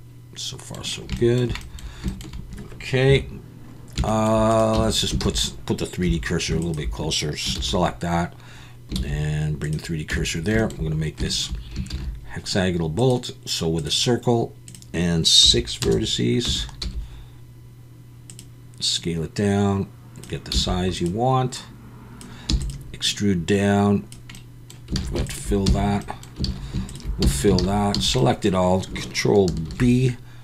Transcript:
So far, so good. Okay. Let's just put the 3D cursor a little bit closer. Select that and bring the 3D cursor there. I'm going to make this hexagonal bolt. So with a circle and 6 vertices, scale it down, get the size you want, extrude down. We'll have to fill that. We'll fill that. Select it all. Control B.